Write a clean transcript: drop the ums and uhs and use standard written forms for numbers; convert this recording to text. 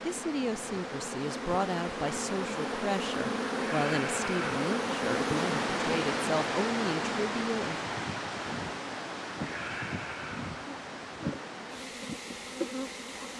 This idiosyncrasy is brought out by social pressure, while in a state of nature it might have betrayed itself only in trivial